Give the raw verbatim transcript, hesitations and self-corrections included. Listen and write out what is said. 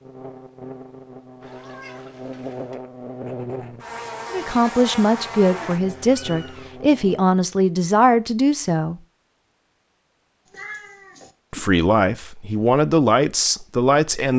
He could accomplish much good for his district if he honestly desired to do so. Free life. He wanted the lights, the lights and